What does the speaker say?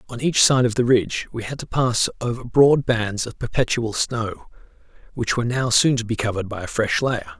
On each side of the ridge, we had to pass over broad bands of perpetual snow, which were now soon to be covered by a fresh layer.